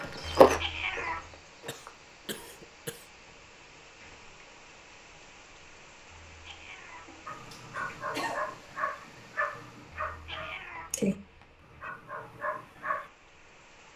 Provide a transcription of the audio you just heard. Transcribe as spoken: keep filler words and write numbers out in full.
Okay.